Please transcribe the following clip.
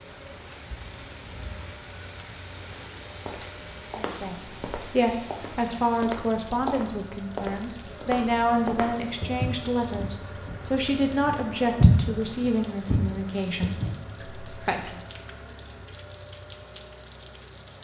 Makes sense. Yeah. As far as correspondence was concerned, they now and then exchanged letters, so she did not object to receiving this communication. Right.